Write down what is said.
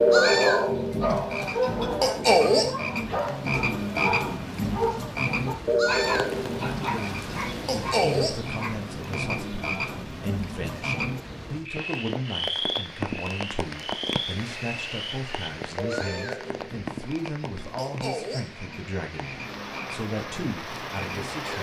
Here's the contents of the saucer, and he vanished. He took a wooden knife and cut one in two. Then he snatched up both knives in his hands and threw them with all his strength at the dragon, so that 2 out of the 6